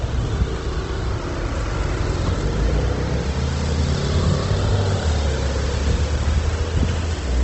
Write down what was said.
(no speech)